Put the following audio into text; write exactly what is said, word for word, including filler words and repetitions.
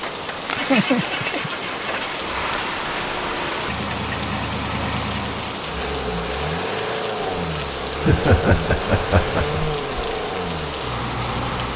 Ha ha ha ha ha ha.